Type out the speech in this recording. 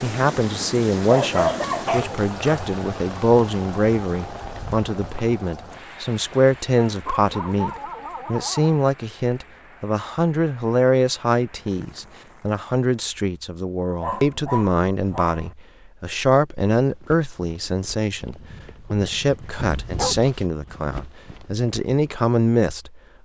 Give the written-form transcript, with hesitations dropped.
he happened to see in one shop, which projected with a bulging bravery onto the pavement, some square tins of potted meat, and it seemed like a hint of 100 hilarious high teas in 100 streets of the world. It gave to the mind and body a sharp and unearthly sensation when the ship cut and sank into the cloud, as into any common mist,